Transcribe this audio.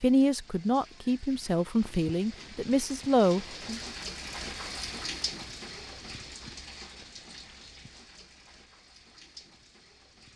Phineas could not keep himself from feeling that Mrs. Lowe